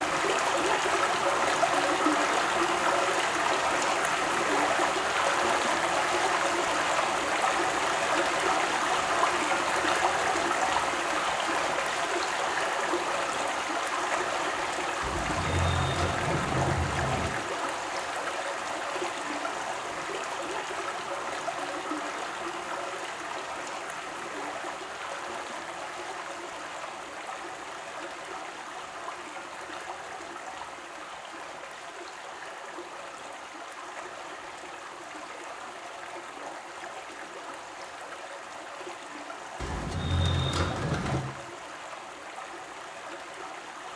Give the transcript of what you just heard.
(no speech)